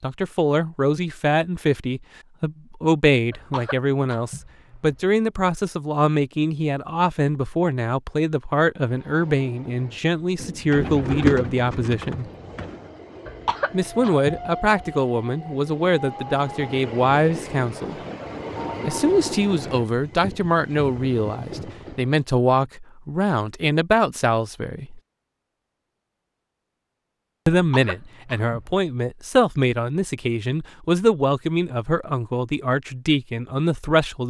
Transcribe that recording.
Dr. Fuller, rosy, fat, and 50, obeyed like everyone else. But during the process of lawmaking, he had often, before now, played the part of an urbane and gently satirical leader of the opposition. Miss Winwood, a practical woman, was aware that the doctor gave wise counsel. As soon as tea was over, Dr. Martineau realized they meant to walk round and about Salisbury to the minute, and her appointment, self-made on this occasion, was the welcoming of her uncle, the Archdeacon, on the threshold